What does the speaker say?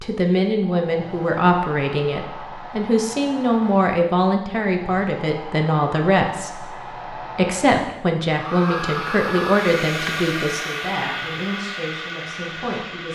to the men and women who were operating it, and who seemed no more a voluntary part of it than all the rest, except when Jack Wilmington curtly ordered them to do this or that in illustration of some point he was